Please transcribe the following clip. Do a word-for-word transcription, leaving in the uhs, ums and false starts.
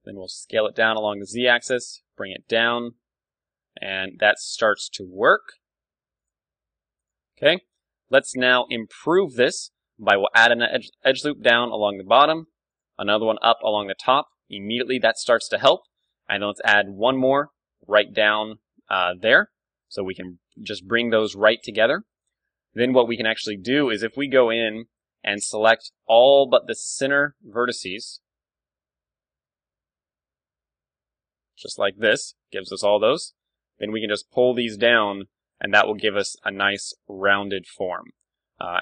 Then we'll scale it down along the z-axis, bring it down, and that starts to work. Okay, let's now improve this by we'll add an edge, edge loop down along the bottom, another one up along the top. Immediately that starts to help. And then let's add one more right down uh, there, so we can just bring those right together. Then what we can actually do is if we go in and select all but the center vertices, just like this, gives us all those, then we can just pull these down and that will give us a nice rounded form. Uh,